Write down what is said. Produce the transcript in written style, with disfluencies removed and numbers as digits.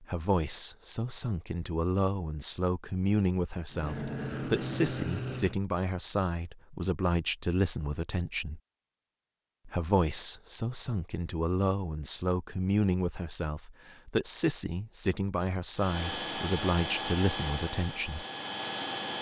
her voice so sunk into a low and slow communing with herself that Sissy, sitting by her side, was obliged to listen with attention. Her voice so sunk into a low and slow communing with herself that Sissy, sitting by her side, was obliged to listen with attention.